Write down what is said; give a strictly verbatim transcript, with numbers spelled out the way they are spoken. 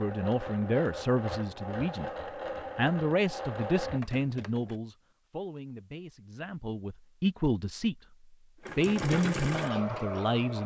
in offering their services to the regent, and the rest of the discontented nobles, following the base example with equal deceit, bade him command their lives